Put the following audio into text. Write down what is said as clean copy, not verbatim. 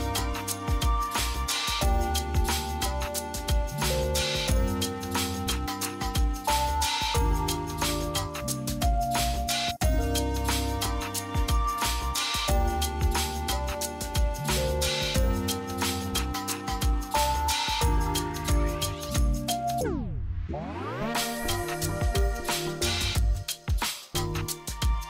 (no speech)